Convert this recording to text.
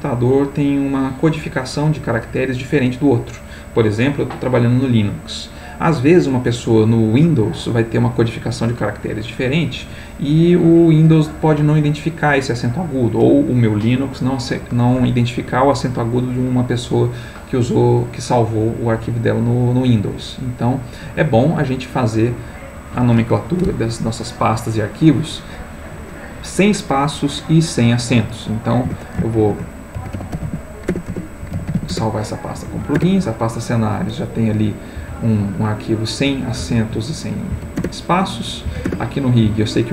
computador tem uma codificação de caracteres diferente do outro. Por exemplo, eu estou trabalhando no Linux. Às vezes uma pessoa no Windows vai ter uma codificação de caracteres diferente e o Windows pode não identificar esse acento agudo, ou o meu Linux não identificar o acento agudo de uma pessoa que salvou o arquivo dela no Windows. Então é bom a gente fazer a nomenclatura das nossas pastas e arquivos sem espaços e sem acentos. Então eu vou salvar essa pasta com plugins. A pasta cenários já tem ali um arquivo sem acentos e sem espaços. Aqui no RIG eu sei que